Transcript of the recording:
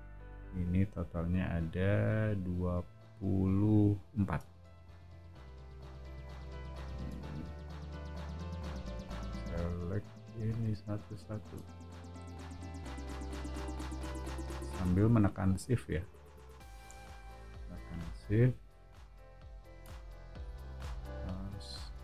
Ini totalnya ada 24. Select ini satu-satu sambil menekan shift ya, menekan shift.